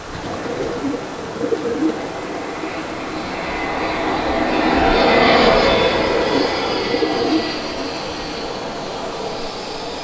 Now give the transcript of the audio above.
(no speech)